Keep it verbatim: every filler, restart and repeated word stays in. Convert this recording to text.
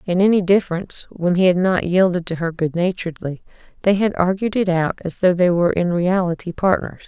in any difference when he had not yielded to her good-naturedly. They had argued it out as though they were in reality partners.